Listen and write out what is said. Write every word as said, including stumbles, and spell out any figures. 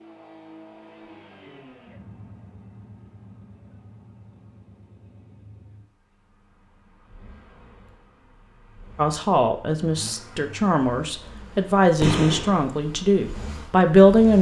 Cross Hall, as Mister Chalmers advises me strongly to do, by building a